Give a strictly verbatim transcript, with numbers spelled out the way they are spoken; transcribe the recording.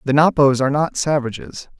The Napos are not savages.